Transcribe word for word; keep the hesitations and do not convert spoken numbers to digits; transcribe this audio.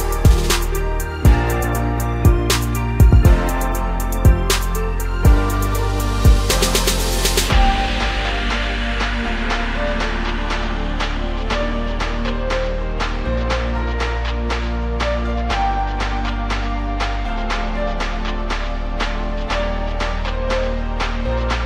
(no speech)